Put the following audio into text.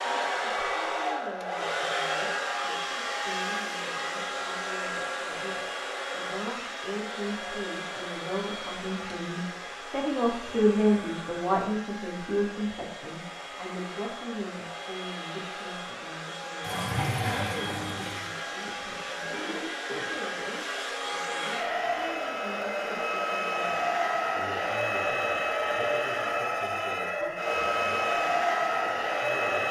Setting off to advantage the whiteness of her pure complexion and the glossy and extreme richness of her